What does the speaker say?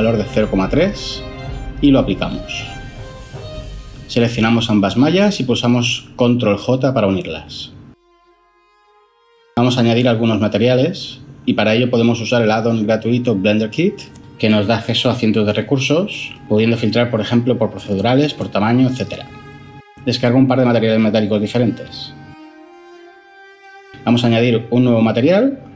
valor de 0,3 y lo aplicamos. Seleccionamos ambas mallas y pulsamos Control J para unirlas. Vamos a añadir algunos materiales y para ello podemos usar el add-on gratuito Blender Kit, que nos da acceso a cientos de recursos, pudiendo filtrar por ejemplo por procedurales, por tamaño, etc. Descargo un par de materiales metálicos diferentes. Vamos a añadir un nuevo material